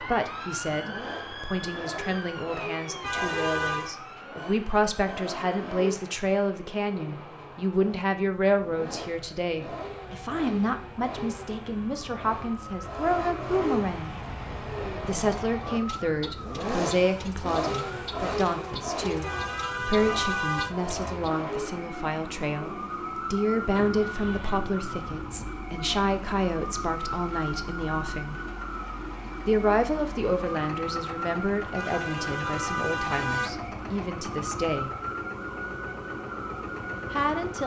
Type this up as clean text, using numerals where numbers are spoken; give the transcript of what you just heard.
"But," he said, pointing his trembling old hands at the 2 railways, "if we prospectors hadn't blazed the trail of the canyon, you wouldn't have your railroads here today." "If I am not much mistaken, Mr. Hopkins has thrown a boomerang." The Settler came third, prosaic and plodding, but dauntless, too. Prairie chickens nestled along the single file trail. Deer bounded from the poplar thickets, and shy coyotes barked all night in the offing. The arrival of the Overlanders is remembered at Edmonton by some old-timers, even to this day.